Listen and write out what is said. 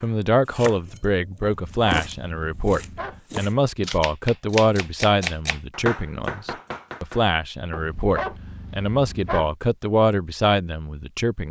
From the dark hull of the brig broke a flash and a report, and a musket ball cut the water beside them with a chirping noise. A flash and a report, and a musket ball cut the water beside them with a chirping